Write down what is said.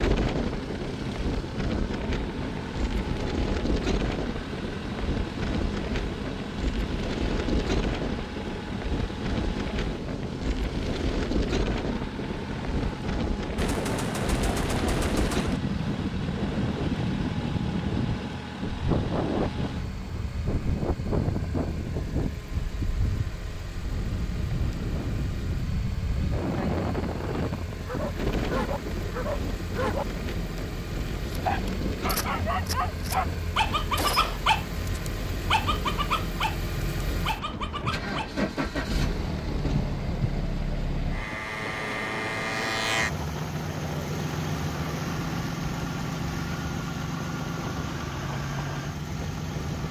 (no speech)